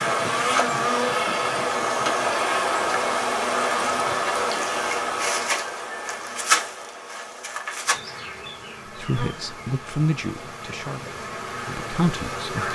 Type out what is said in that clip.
Through his, looked from the Jew to Charlotte, with a countenance of